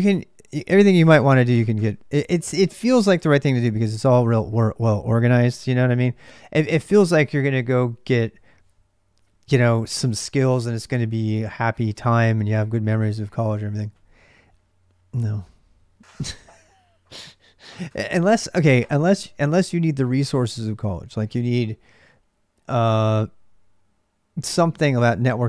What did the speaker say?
everything you might want to do, you can get. It feels like the right thing to do because it's all real well organized. You know what I mean? It feels like you're gonna go get, you know, some skills and it's gonna be a happy time and you have good memories of college and everything. No. unless you need the resources of college, like you need something about network